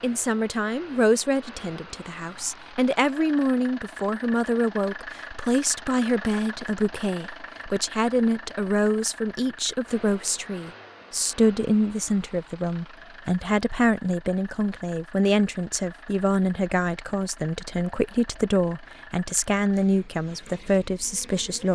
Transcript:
In summertime, Rose Red attended to the house, and every morning before her mother awoke, placed by her bed a bouquet, which had in it a rose from each of the rose tree, stood in the centre of the room, and had apparently been in conclave when the entrance of Yvonne and her guide caused them to turn quickly to the door and to scan the newcomers with a furtive, suspicious look.